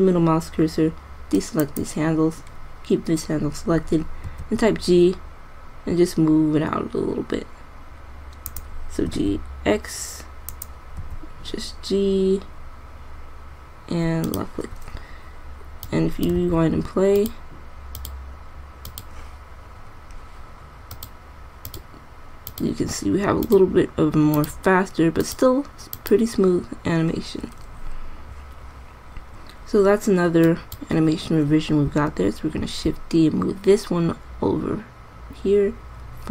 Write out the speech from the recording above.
middle mouse cursor, deselect these handles, keep this handle selected, and type G, and just move it out a little bit. So GX, just G, and left click. And if you rewind and play, you can see we have a little bit of a more faster but still pretty smooth animation. So that's another animation revision we've got there. So we're going to Shift D and move this one over here.